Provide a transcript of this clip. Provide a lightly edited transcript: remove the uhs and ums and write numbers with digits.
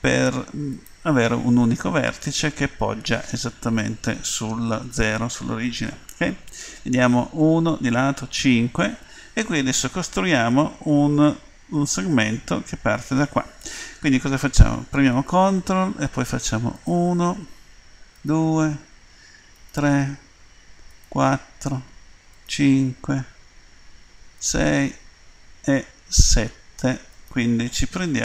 per avere un unico vertice che poggia esattamente sul 0, sull'origine. Okay? Vediamo 1 di lato 5 e qui adesso costruiamo un segmento che parte da qua. Quindi cosa facciamo? Premiamo CTRL e poi facciamo 1, 2, 3, 4, 5, 6 e 7. Quindi ci prendiamo